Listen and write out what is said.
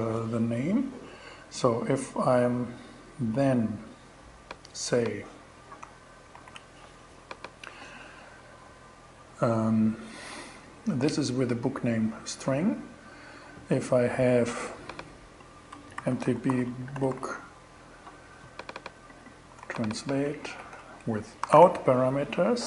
the name. So if I then say this is with the book name string, if I have mtp book translate without parameters,